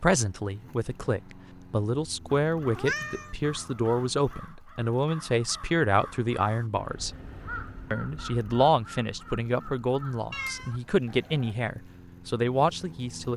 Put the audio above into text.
Presently, with a click, a little square wicket that pierced the door was opened, and a woman's face peered out through the iron bars. She had long finished putting up her golden locks, and he couldn't get any hair, so they watched the geese till